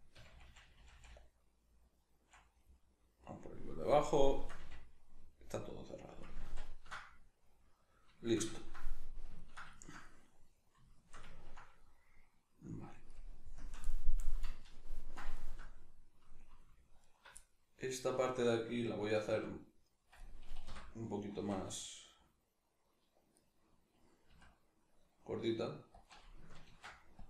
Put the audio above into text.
Vamos a ponerlo debajo. Está todo cerrado. Listo. Vale. Esta parte de aquí la voy a hacer un poquito más cortita.